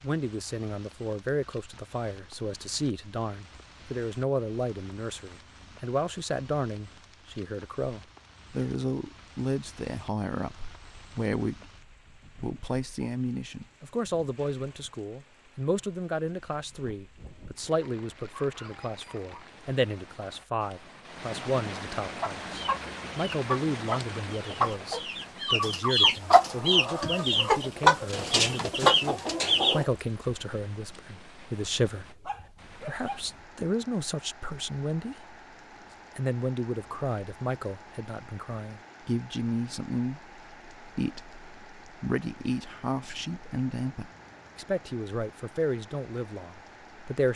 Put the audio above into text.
Wendy was sitting on the floor very close to the fire so as to see to darn, for there was no other light in the nursery, and while she sat darning, she heard a crow. There is a ledge there higher up, where we will place the ammunition. Of course all the boys went to school, and most of them got into Class 3, but Slightly was put first into Class 4, and then into Class 5. Class 1 is the top class. Michael believed longer than the other boys, though they jeered at him, so he was with Wendy when Peter came for her at the end of the first year. Michael came close to her and whispered, with a shiver, "Perhaps there is no such person, Wendy?" And then Wendy would have cried if Michael had not been crying. Give Jimmy something to eat. Ready to eat half sheep and damper. Expect he was right, for fairies don't live long, but they are